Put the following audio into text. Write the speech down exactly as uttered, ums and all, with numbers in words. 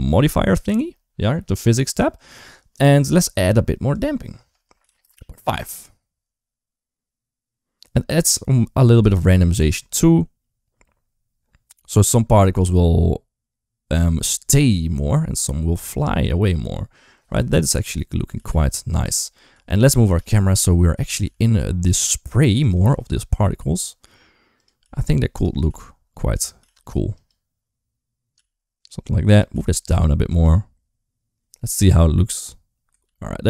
modifier thingy, yeah, the physics tab. And let's add a bit more damping. zero point five. And adds um, a little bit of randomization too. So some particles will um, stay more and some will fly away more. Right, that is actually looking quite nice. And let's move our camera so we're actually in uh, this spray more of these particles. I think that could look quite cool. Something like that. Move this down a bit more. Let's see how it looks. All right,